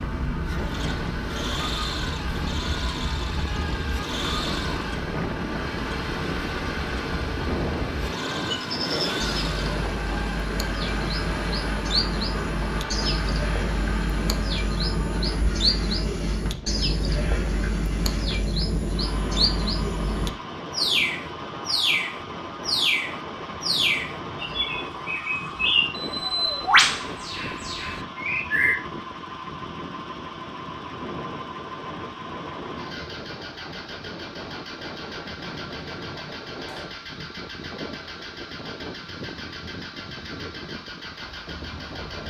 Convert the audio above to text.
(no speech)